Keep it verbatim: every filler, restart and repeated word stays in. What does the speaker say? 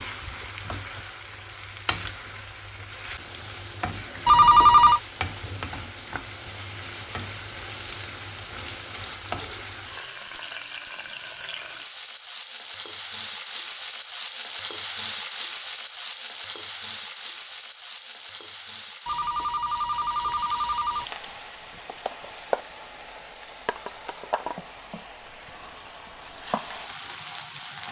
(no speech)